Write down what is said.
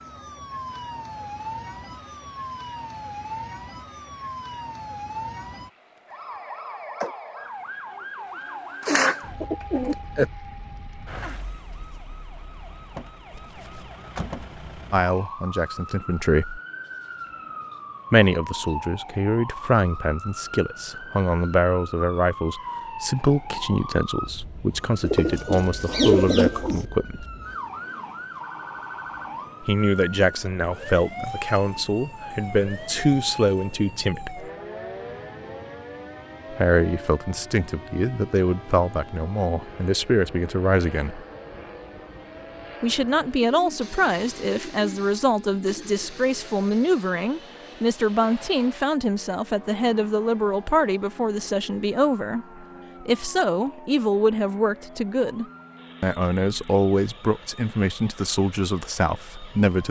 Pile on Jackson's infantry. Many of the soldiers carried frying pans and skillets hung on the barrels of their rifles, simple kitchen utensils, which constituted almost the whole of their cooking equipment. He knew that Jackson now felt that the council had been too slow and too timid. Harry felt instinctively that they would fall back no more, and their spirits began to rise again. We should not be at all surprised if, as the result of this disgraceful maneuvering, Mr. Bonteen found himself at the head of the Liberal party before the session be over. If so, evil would have worked to good. Their owners always brought information to the soldiers of the South, never to